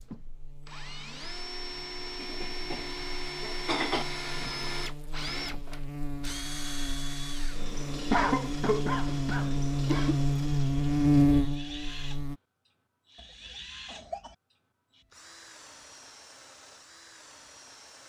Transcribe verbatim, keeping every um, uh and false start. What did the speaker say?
(no speech)